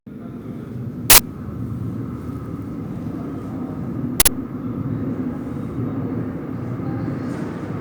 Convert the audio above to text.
(no speech)